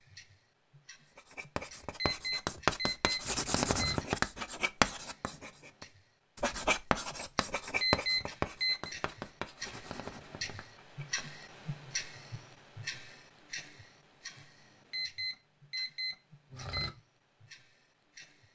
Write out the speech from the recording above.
(no speech)